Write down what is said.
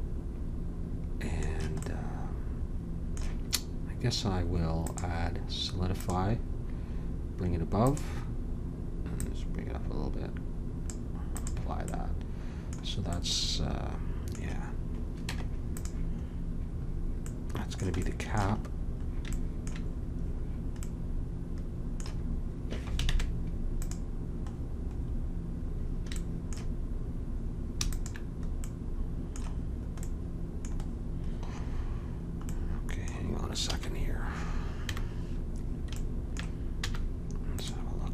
And I guess I will add solidify, bring it above, and just bring it up a little bit. Apply that. So that's yeah. That's going to be the cap. Okay, hang on a second here. Let's have a look.